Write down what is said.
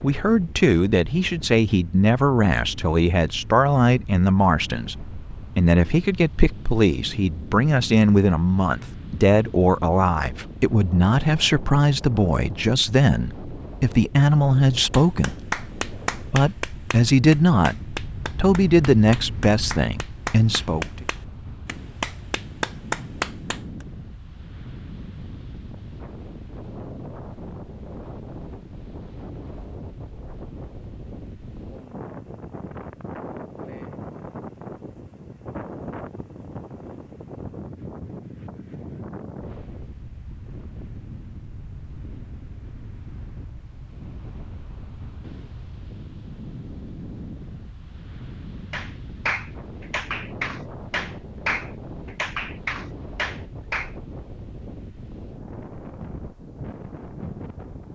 We heard, too, that he should say he'd never rest till he had Starlight and the Marstons, and that if he could get picked police, he'd bring us in within a month, dead or alive. It would not have surprised the boy just then if the animal had spoken. But as he did not, Toby did the next best thing and spoke.